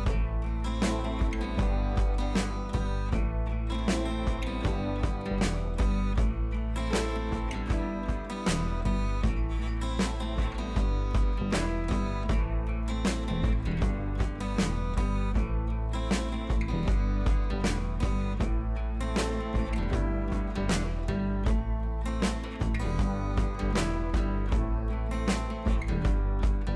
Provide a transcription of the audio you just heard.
(no speech)